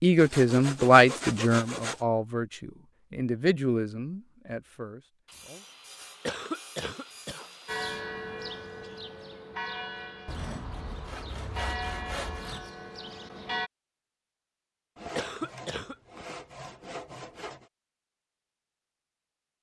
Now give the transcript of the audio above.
Egotism blights the germ of all virtue. Individualism, at first.